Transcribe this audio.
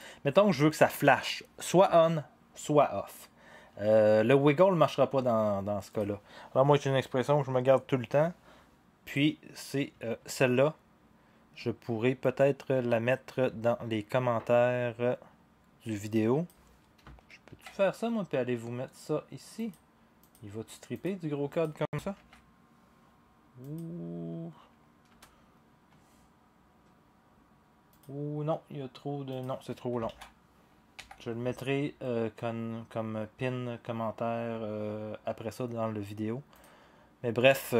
Mettons que je veux que ça flash, soit on, soit off. Le wiggle ne marchera pas dans ce cas-là. Alors moi, j'ai une expression que je me garde tout le temps. Puis, c'est celle-là. Je pourrais peut-être la mettre dans les commentaires du vidéo. Je peux-tu faire ça, moi, puis aller vous mettre ça ici? Il va-tu triper du gros code comme ça? Ou non, il y a trop de... Non, c'est trop long. Je le mettrai comme pin commentaire après ça dans la vidéo. Mais bref,